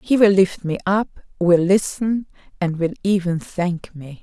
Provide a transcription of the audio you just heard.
He will lift me up, will listen, and will even thank me.